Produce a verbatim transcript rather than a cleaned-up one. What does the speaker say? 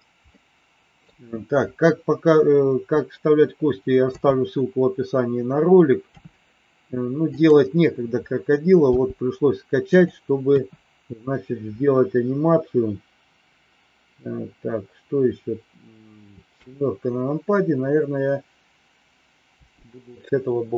Так, как, пока, как вставлять кости, я оставлю ссылку в описании на ролик. Ну, делать некогда крокодила, вот пришлось скачать, чтобы, значит, сделать анимацию. Так, что еще? Семерка на лампаде, наверное, я буду с этого